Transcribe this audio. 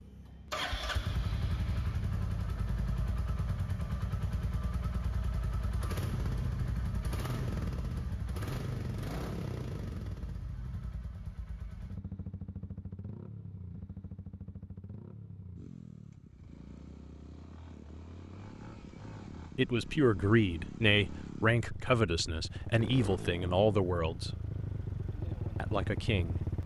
It was pure greed, nay, rank covetousness, an evil thing in all the worlds. Like a king,